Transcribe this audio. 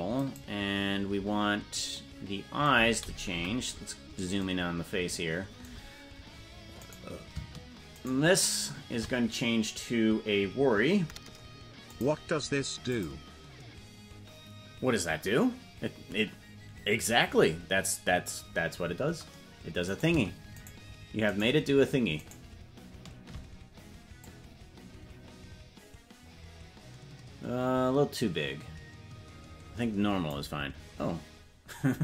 And we want the eyes to change. Let's zoom in on the face here. And this is going to change to a worry. What does this do? What does that do? Exactly. That's what it does. It does a thingy. You have made it do a thingy. A little too big. I think normal is fine. Oh.